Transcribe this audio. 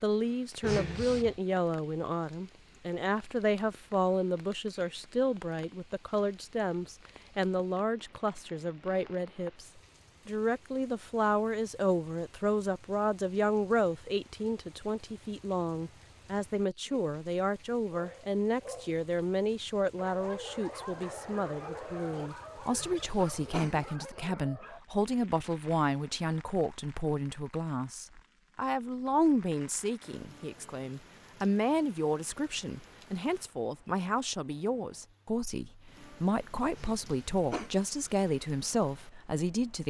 The leaves turn a brilliant yellow in autumn, and after they have fallen, the bushes are still bright with the colored stems and the large clusters of bright red hips. Directly the flower is over, it throws up rods of young growth 18 to 20 feet long. As they mature, they arch over, and next year their many short lateral shoots will be smothered with bloom. Osterbridge Horsey came back into the cabin, holding a bottle of wine which he uncorked and poured into a glass. "I have long been seeking," he exclaimed, "a man of your description, and henceforth my house shall be yours." Horsey might quite possibly talk just as gaily to himself as he did to the